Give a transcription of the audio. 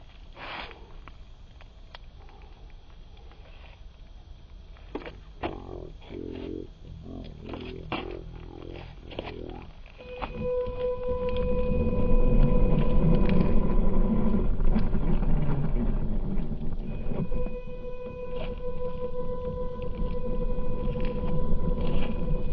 (no speech)